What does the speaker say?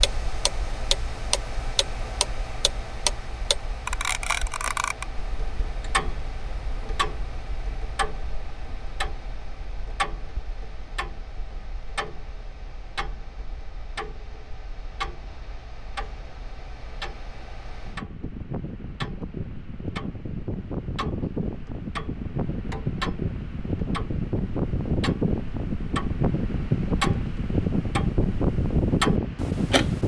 (no speech)